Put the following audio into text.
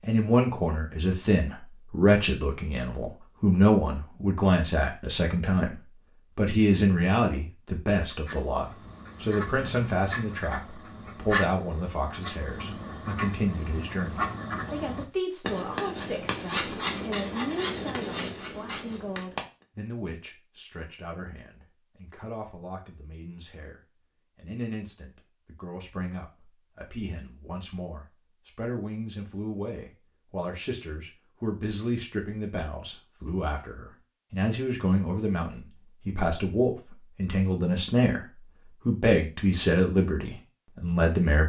and in one corner is a thin, wretched-looking animal whom no one would glance at a second time. But he is in reality the best of the lot. So the prince unfastened the trap, pulled out one of the fox's hairs, and continued his journey. They got the feed store all fixed up, and a new sign on it, black and gold. Then the witch stretched out her hand and cut off a lock of the maiden's hair, and in an instant the girl sprang up, a peahen once more, spread her wings and flew away, while her sisters, who were busily stripping the boughs, flew after her. And as he was going over the mountain he passed a wolf entangled in a snare, who begged to be set at liberty, and led the mare